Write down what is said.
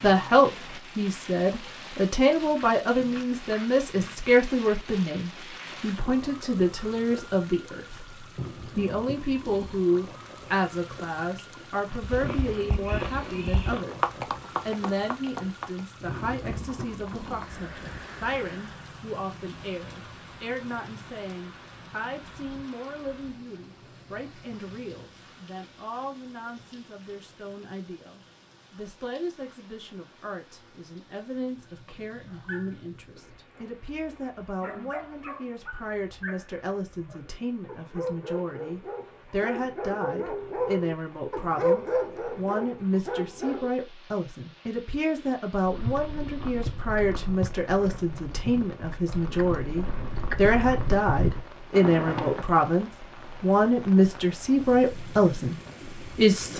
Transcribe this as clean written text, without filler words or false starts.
"The help," he said, "attainable by other means than this is scarcely worth the name." He pointed to the tillers of the earth. "The only people who, as a class, are proverbially more happy than others." And then he instanced the high ecstasies of the fox hunter. Byron, who often erred not in saying, "I've seen more living beauty, ripe and real, than all the nonsense of their stone ideal." The slightest exhibition of art is an evidence of care and human interest. It appears that about 100 years prior to Mr. Ellison's attainment of his majority, there had died, in a remote province, one Mr. Seabright Ellison. It appears that about 100 years prior to Mr. Ellison's attainment of his majority, there had died, in a remote province, one Mr. Seabright Ellison. Is